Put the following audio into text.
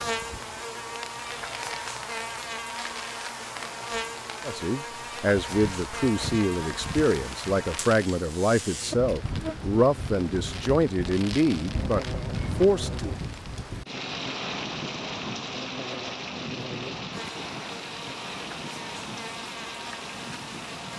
As with the true seal of experience, like a fragment of life itself, rough and disjointed indeed, but forced to.